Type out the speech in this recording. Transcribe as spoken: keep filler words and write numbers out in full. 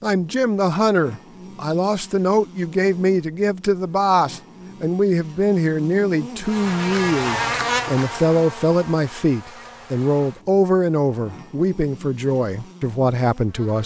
I'm Jim the Hunter. I lost the note you gave me to give to the boss, and we have been here nearly two years. And the fellow fell at my feet and rolled over and over, weeping for joy of what happened to us.